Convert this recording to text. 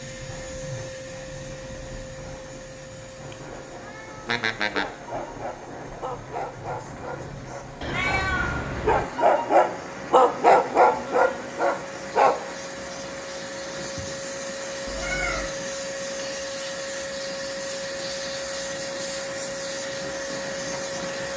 (no speech)